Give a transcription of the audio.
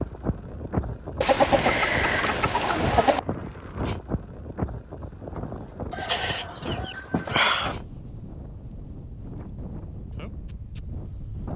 (no speech)